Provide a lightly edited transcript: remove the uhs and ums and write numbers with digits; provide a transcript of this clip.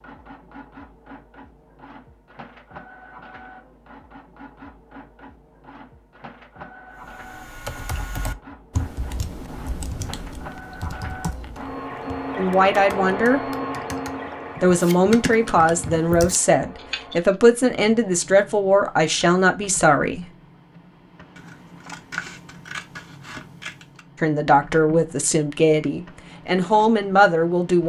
And Wide-Eyed Wonder? There was a momentary pause, then Rose said, "If it puts an end to this dreadful war, I shall not be sorry." Turned the doctor with assumed gaiety. "And home and mother will do